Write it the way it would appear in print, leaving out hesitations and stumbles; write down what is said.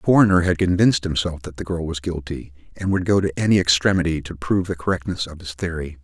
Horner had convinced himself that the girl was guilty and would go to any extremity to prove the correctness of his theory.